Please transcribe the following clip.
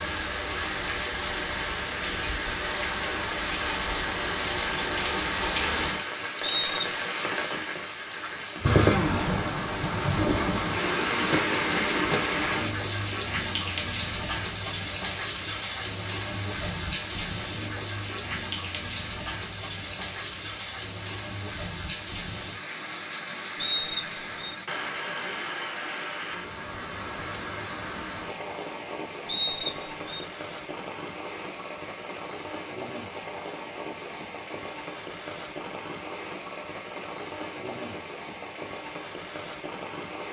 (no speech)